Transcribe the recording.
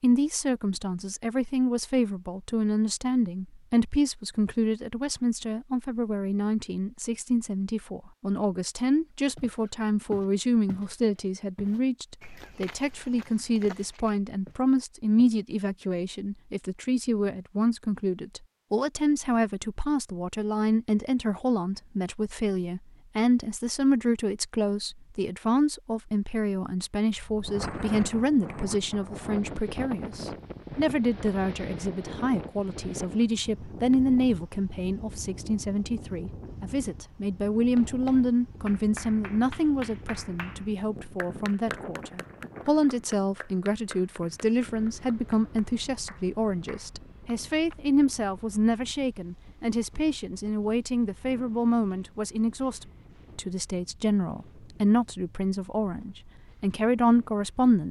In these circumstances everything was favourable to an understanding, and peace was concluded at Westminster on February 19, 1674. On August 10, just before time for resuming hostilities had been reached, they tactfully conceded this point and promised immediate evacuation if the treaty were at once concluded. All attempts, however, to pass the water line and enter Holland met with failure, and as the summer drew to its close, the advance of Imperial and Spanish forces began to render the position of the French precarious. Never did De Ruyter exhibit higher qualities of leadership than in the naval campaign of 1673. A visit made by William to London convinced him that nothing was at present to be hoped for from that quarter. Holland itself, in gratitude for its deliverance, had become enthusiastically Orangist. His faith in himself was never shaken, and his patience in awaiting the favourable moment was inexhaustible. To the States General, and not to the Prince of Orange, and carried on correspondence